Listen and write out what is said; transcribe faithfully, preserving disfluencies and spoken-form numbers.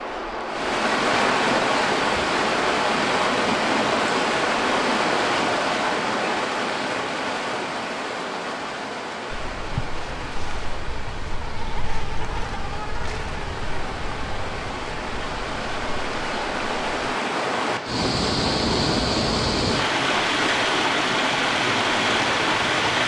(no speech)